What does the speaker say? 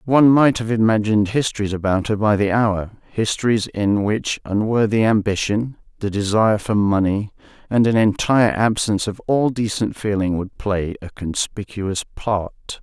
One might have imagined histories about her by the hour, histories in which unworthy ambition, the desire for money, and an entire absence of all decent feeling would play a conspicuous part.